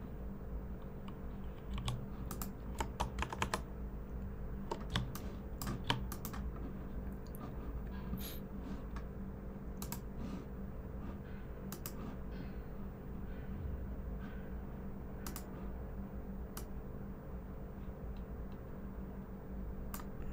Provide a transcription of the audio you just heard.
(no speech)